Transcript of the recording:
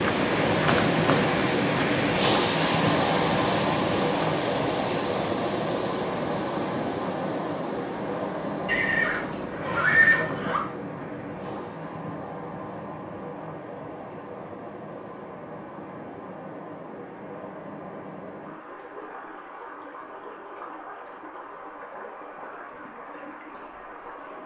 (no speech)